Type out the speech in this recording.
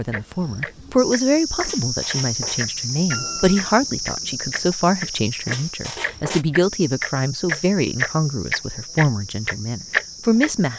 than the former, for it was very possible that she might have changed her name, but he hardly thought she could so far have changed her nature as to be guilty of a crime so very incongruous with her former gentle manner. For Miss Mapp